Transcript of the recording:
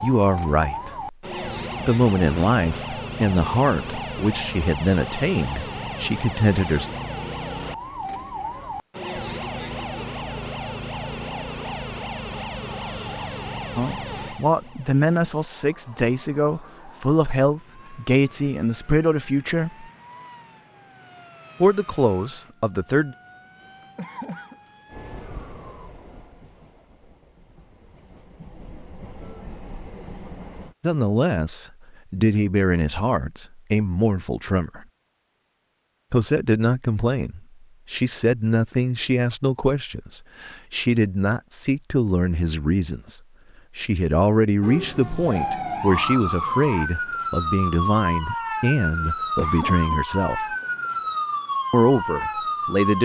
You are right. The moment in life, and the heart which she had then attained, she contented herself. What? The man I saw 6 days ago, full of health, gaiety, and the spirit of the future? Toward the close of the third nonetheless, did he bear in his heart a mournful tremor. Cosette did not complain. She said nothing, she asked no questions. She did not seek to learn his reasons. She had already reached the point where she was afraid of being divine and of betraying herself. Moreover, lay the